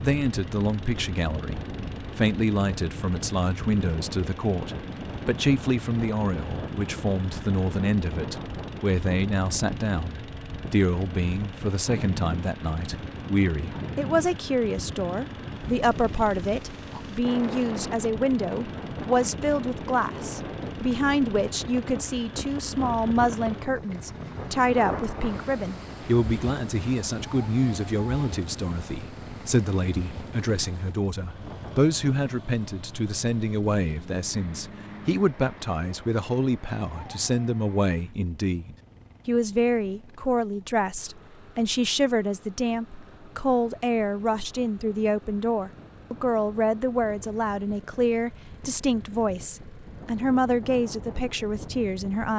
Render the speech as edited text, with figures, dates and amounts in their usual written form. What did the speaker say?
They entered the long picture gallery, faintly lighted from its large windows to the court, but chiefly from the oriel which formed the northern end of it, where they now sat down, the Earl being, for the second time that night, weary. It was a curious door. The upper part of it, being used as a window, was filled with glass, behind which you could see 2 small muslin curtains tied up with pink ribbon. "You will be glad to hear such good news of your relatives, Dorothy," said the lady, addressing her daughter. "Those who had repented to the sending away of their sins, he would baptize with a holy power to send them away indeed." He was very poorly dressed, and she shivered as the damp, cold air rushed in through the open door. The girl read the words aloud in a clear, distinct voice, and her mother gazed at the picture with tears in her eyes.